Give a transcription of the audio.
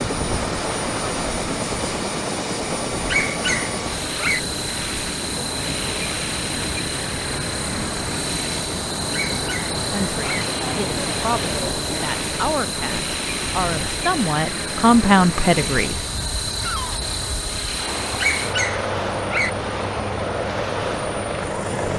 Probable that our cats are of somewhat compound pedigree.